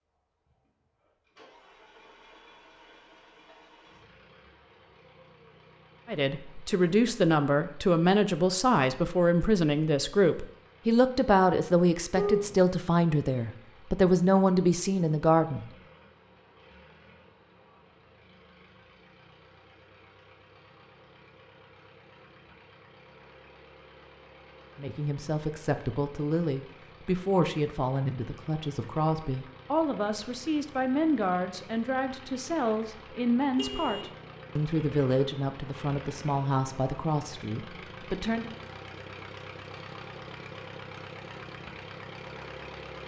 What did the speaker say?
To reduce the number to a manageable size before imprisoning this group. He looked about as though he expected still to find her there, but there was no one to be seen in the garden. Making himself acceptable to Lily before she had fallen into the clutches of Crosby. All of us were seized by men guards and dragged to cells in Men's Part. Through the village and up to the front of the small house by the cross street, but turned